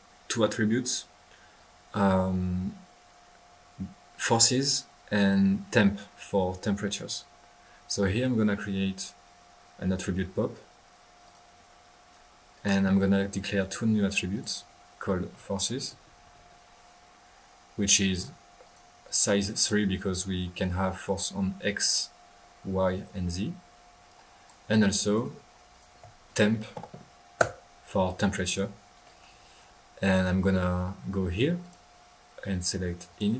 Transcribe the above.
two attributes, forces and temp for temperatures. So here I'm going to create an attribute pop, and I'm going to declare two new attributes called forces, which is size 3 because we can have force on X, Y, and Z, and also temp for temperature. And I'm gonna go here and select init